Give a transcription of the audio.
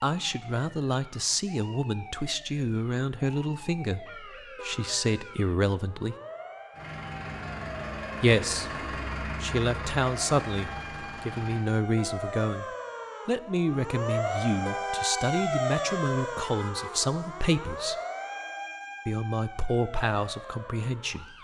"I should rather like to see a woman twist you around her little finger," she said irrelevantly. Yes, she left town suddenly, giving me no reason for going. "Let me recommend you to study the matrimonial columns of some of the papers beyond my poor powers of comprehension."